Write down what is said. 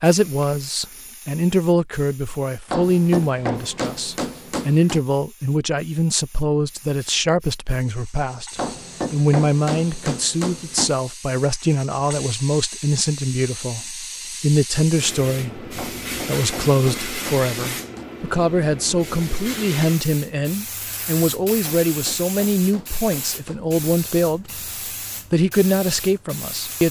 As it was, an interval occurred before I fully knew my own distress, an interval in which I even supposed that its sharpest pangs were past, and when my mind could soothe itself by resting on all that was most innocent and beautiful, in the tender story that was closed forever. Micawber had so completely hemmed him in, and was always ready with so many new points if an old one failed, that he could not escape from us.